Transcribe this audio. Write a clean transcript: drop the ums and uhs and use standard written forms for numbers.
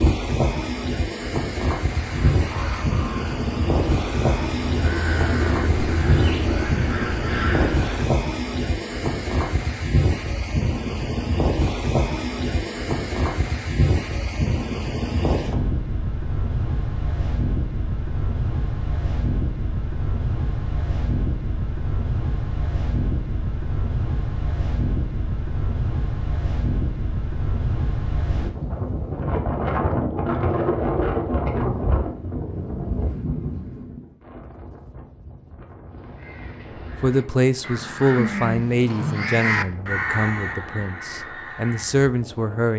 For the place was full of fine ladies and gentlemen who had come with the prince, and the servants were hurrying